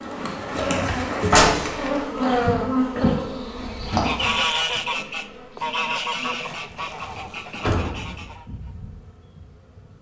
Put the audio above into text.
(no speech)